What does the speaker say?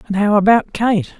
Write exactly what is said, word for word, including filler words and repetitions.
And how about Kate?